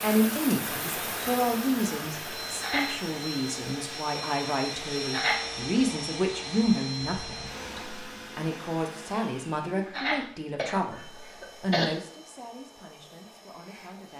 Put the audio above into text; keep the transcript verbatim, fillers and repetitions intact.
And in any case, there are reasons, special reasons, why I write Toby, reasons of which you know nothing. And it caused Sally's mother a great deal of trouble, and most of Sally's punishments were on account of that.